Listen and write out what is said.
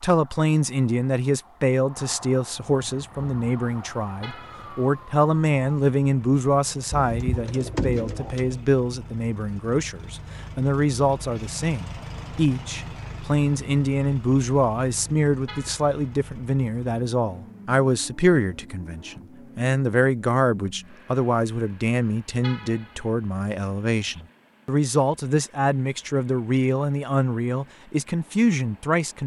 tell a Plains Indian that he has failed to steal horses from the neighboring tribe, or tell a man living in bourgeois society that he has failed to pay his bills at the neighboring grocer's, and the results are the same. Each, Plains Indian and bourgeois, is smeared with a slightly different veneer, that is all. I was superior to convention, and the very garb which otherwise would have damned me tended toward my elevation. The result of this admixture of the real and the unreal is confusion thrice